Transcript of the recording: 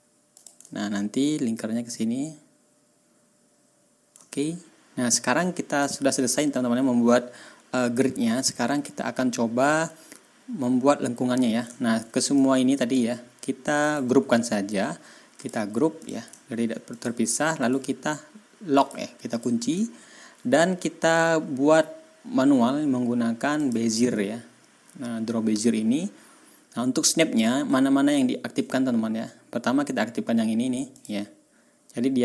Nah, nanti linkernya ke sini. Oke. Nah, sekarang kita sudah selesai teman-teman membuat gridnya. Sekarang kita akan coba membuat lengkungannya ya. Nah, ke semua ini tadi ya, kita grupkan saja. Kita grup ya, jadi terpisah, lalu kita lock ya, kita kunci dan kita buat manual menggunakan Bezier ya. Nah, draw Bezier ini. Nah, untuk snapnya mana-mana yang diaktifkan teman-teman ya. Pertama kita aktifkan yang ini nih ya. Jadi dia